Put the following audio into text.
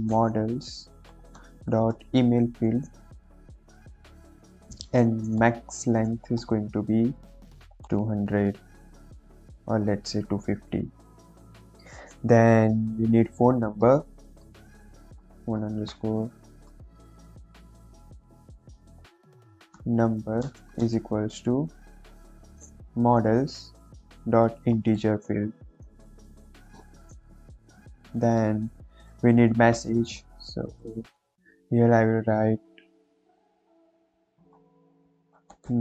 models dot email field, and max length is going to be 200 or let's say 250. Then we need phone number, phone underscore number is equals to models dot integer field. Then we need message, so here I will write